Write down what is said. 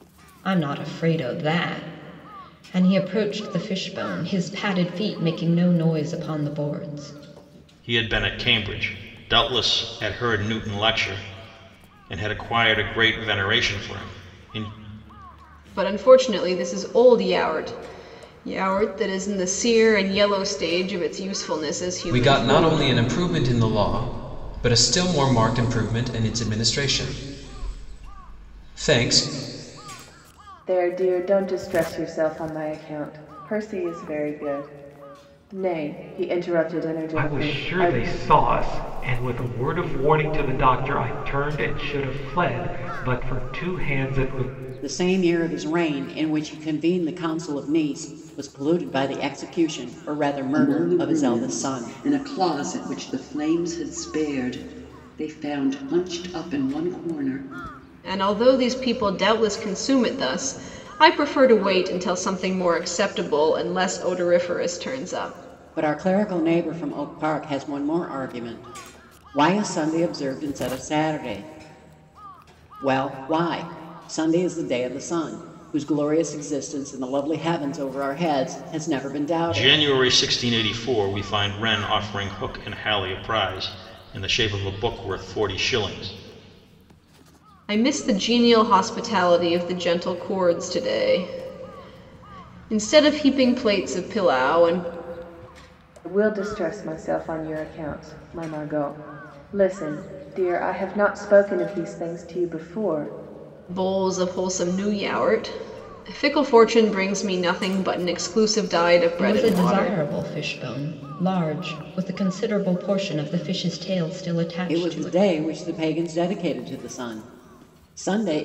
I'm not afraid o' that." And he approached the fishbone, his padded feet making no noise upon the boards. He had been at Cambridge, doubtless had heard Newton lecture, and had acquired a great veneration for him. But unfortunately this is old Youart. Youart that is in the sere and yellow stage of its usefulness as human. We got not only an improvement in the law, but a still more marked improvement in its administration. Thanks. There, dear, don't distress yourself on my account. Percy is very good. Nay, he interrupted energetically. I was sure they saw us, and with a word of warning to the doctor, I turned and should have fled, but for 2 hands that would... The same year of his reign in which he convened the Council of Nice was polluted by the execution, or rather murder, of his eldest son. In a closet which the flames had spared, they found hunched up in one corner. And although these people doubtless consume it thus, I prefer to wait until something more acceptable and less odoriferous turns up. But our clerical neighbor from Oak Park has one more argument. Why is Sunday observed instead of Saturday? Well, why? Sunday is the day of the sun, whose glorious existence in the lovely heavens over our heads has never been doubted. January 1684, we find Wren offering Hook and Halley a prize in the shape of a book worth 40 shillings. I miss the genial hospitality of the gentle Cords today. Instead of heaping plates of pilau and... I will distress myself on your account, my Margot. Listen, dear, I have not spoken of these things to you before. Bowls of wholesome new Youart. Fickle fortune brings me nothing but an exclusive diet of bread and water. It was a desirable fishbone, large, with a considerable portion of the fish's tail still attached to it. It was the day which the pagans dedicated to the sun. Sunday